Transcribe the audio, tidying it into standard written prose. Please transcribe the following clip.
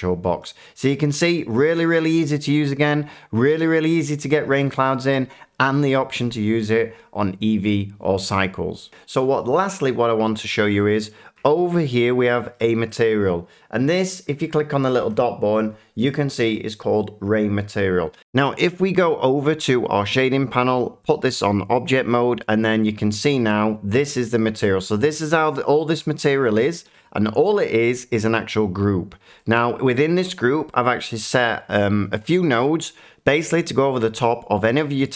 box. So you can see, really easy to use again, really easy to get rain clouds in, and the option to use it on Eevee or Cycles. So lastly, what I want to show you is, over here we have a material, and this, if you click on the little dot button, you can see is called rain material. Now if we go over to our shading panel, put this on object mode, and then you can see now this is the material. So this is how all this material is, and all it is an actual group. Now within this group I've actually set a few nodes basically to go over the top of any of your